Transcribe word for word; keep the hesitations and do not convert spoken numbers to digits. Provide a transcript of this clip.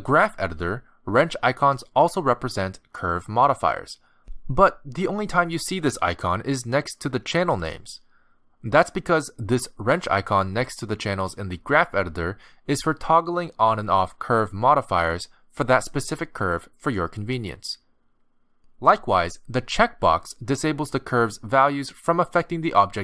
Graph editor, wrench icons also represent curve modifiers, but the only time you see this icon is next to the channel names. That's because this wrench icon next to the channels in the graph editor is for toggling on and off curve modifiers for that specific curve for your convenience. Likewise, the checkbox disables the curve's values from affecting the object